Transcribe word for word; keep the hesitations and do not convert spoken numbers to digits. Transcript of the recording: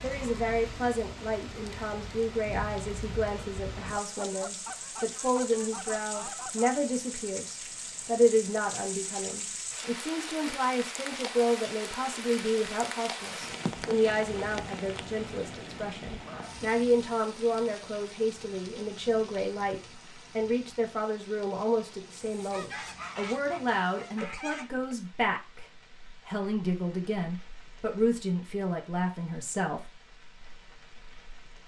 There is a very pleasant light in Tom's blue-gray eyes as he glances at the house windows, but fold in his brow never disappears, that it is not unbecoming. It seems to imply a strength of will that may possibly be without harshness, when the eyes and mouth have their gentlest expression. Maggie and Tom threw on their clothes hastily in the chill gray light, and reached their father's room almost at the same moment. A word aloud, and the plug goes back. Helling giggled again, but Ruth didn't feel like laughing herself.